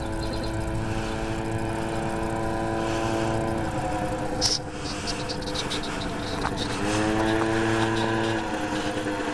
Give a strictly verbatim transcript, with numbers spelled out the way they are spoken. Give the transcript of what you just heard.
(no speech)